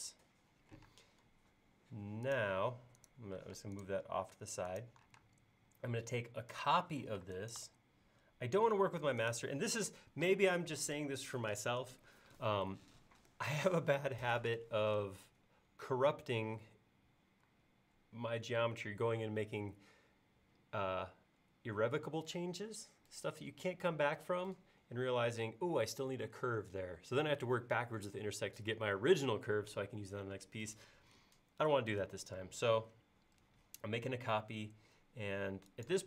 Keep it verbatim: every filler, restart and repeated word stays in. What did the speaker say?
Now, I'm, gonna, I'm just gonna move that off to the side. I'm gonna take a copy of this. I don't wanna work with my master, and this is, maybe I'm just saying this for myself. Um, I have a bad habit of corrupting my geometry, going and making uh, irrevocable changes, stuff that you can't come back from, and realizing, oh, I still need a curve there. So then I have to work backwards with the intersect to get my original curve so I can use that on the next piece. I don't want to do that this time. So I'm making a copy, and at this